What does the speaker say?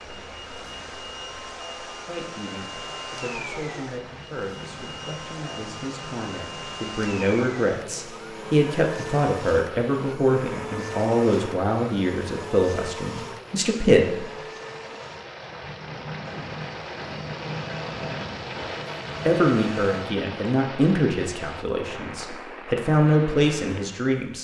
Quiet eating is that the children might have heard this reflection was his torment would bring no regrets. He had kept the thought of her ever before him in all those wild years of filibustering. Mr. Pitt! Ever meet her again had not entered his calculations, had found no place in his dreams.